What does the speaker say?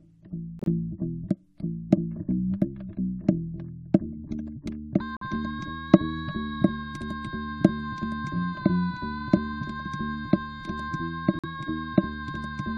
(no speech)